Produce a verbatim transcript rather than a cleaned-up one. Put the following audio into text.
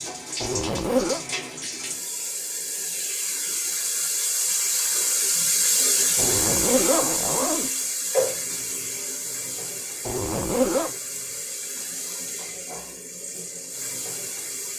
(no speech)